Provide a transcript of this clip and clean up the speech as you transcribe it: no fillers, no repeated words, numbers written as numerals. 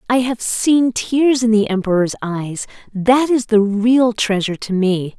I have seen tears in the emperor's eyes. That is the real treasure to me.